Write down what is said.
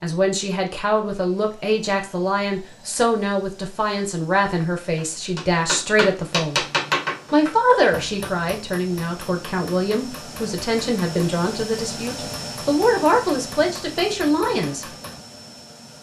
As when she had cowed with a look Ajax the lion, so now with defiance and wrath in her face, she dashed straight at the foe. "My father!" she cried, turning now toward Count William, whose attention had been drawn to the dispute. "The Lord of Arkell is pledged to face your lions."